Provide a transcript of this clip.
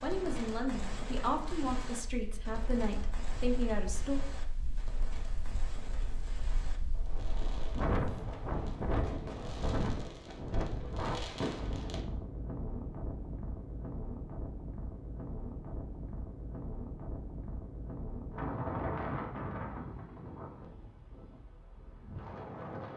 When he was in London, he often walked the streets half the night, thinking out a story.